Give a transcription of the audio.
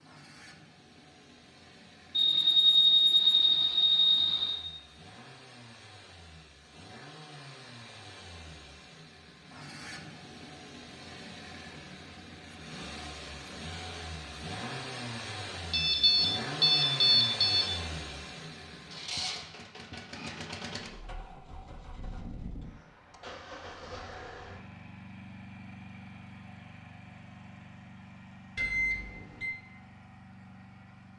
(no speech)